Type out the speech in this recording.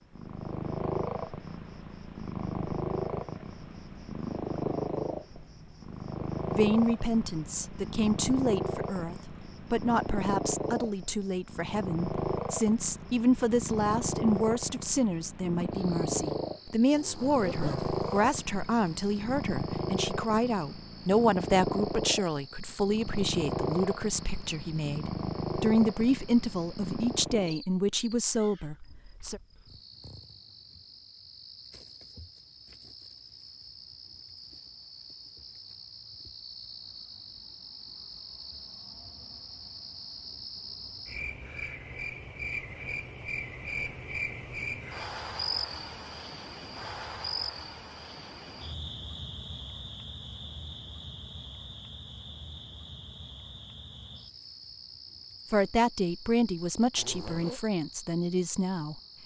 Vain repentance that came too late for earth, but not perhaps utterly too late for heaven, since, even for this last and worst of sinners, there might be mercy. The man swore at her, grasped her arm till he hurt her, and she cried out. No one of that group but Shirley could fully appreciate the ludicrous picture he made. During the brief interval of each day in which he was sober, for at that date brandy was much cheaper in France than it is now,